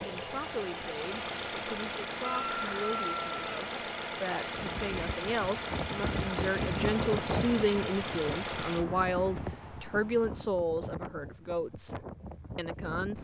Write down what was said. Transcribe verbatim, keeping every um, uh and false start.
and properly played, produces soft, melodious music that, to say nothing else, must exert a gentle, soothing influence on the wild, turbulent souls of a herd of goats. Anakan